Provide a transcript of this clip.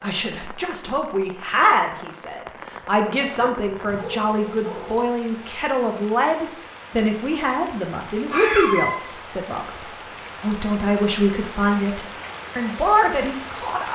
I should just hope we had, he said. I'd give something for a jolly good boiling kettle of lead. Then if we had the mutton, it would be real, said Robert. Oh, don't I wish we could find it. And bar that he